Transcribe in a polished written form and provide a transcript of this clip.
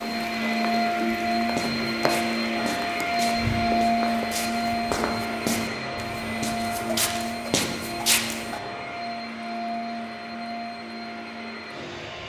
(no speech)